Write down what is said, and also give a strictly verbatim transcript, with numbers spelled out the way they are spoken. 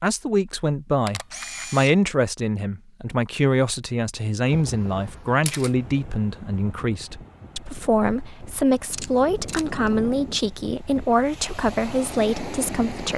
As the weeks went by, my interest in him and my curiosity as to his aims in life gradually deepened and increased. To perform some exploit uncommonly cheeky in order to cover his late discomfiture.